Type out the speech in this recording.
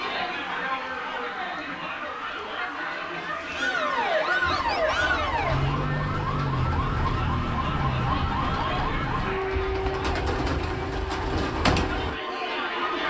(no speech)